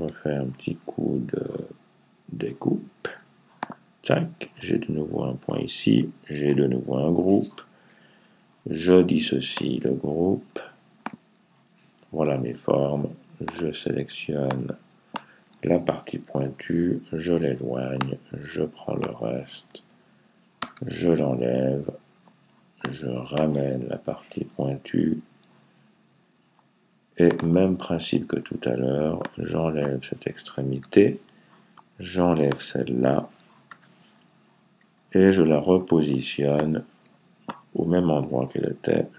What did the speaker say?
On fait un petit coup de découpe. Tac, j'ai de nouveau un point ici, j'ai de nouveau un groupe. Je dissocie le groupe. Voilà mes formes. Je sélectionne la partie pointue, je l'éloigne, je prends le reste, je l'enlève, je ramène la partie pointue. Et même principe que tout à l'heure, j'enlève cette extrémité, j'enlève celle-là, et je la repositionne au même endroit qu'elle était.